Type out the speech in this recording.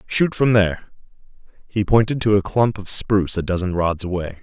Shoot from there." He pointed to a clump of spruce a dozen rods away.